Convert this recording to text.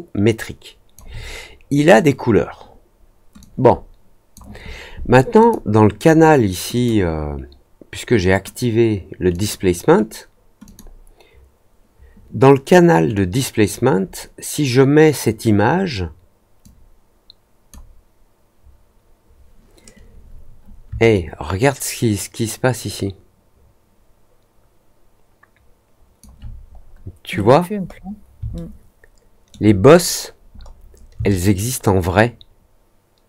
métrique. Il a des couleurs. Bon. Maintenant, dans le canal ici, puisque j'ai activé le displacement, dans le canal de displacement, si je mets cette image, hey, regarde ce qui se passe ici. Tu vois, les bosses, elles existent en vrai.